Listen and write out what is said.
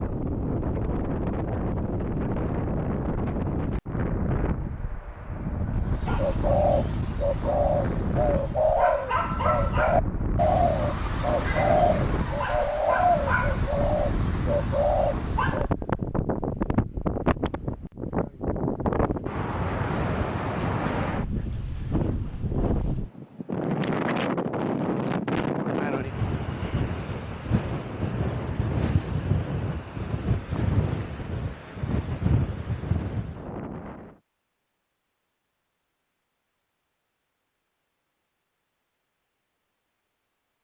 (no speech)